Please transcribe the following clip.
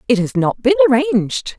It has not been arranged.